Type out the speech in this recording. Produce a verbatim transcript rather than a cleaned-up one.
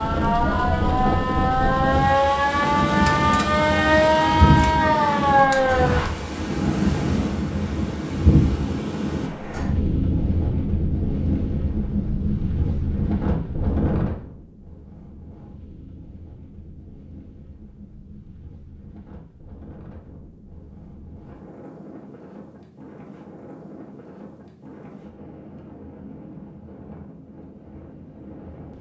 (no speech)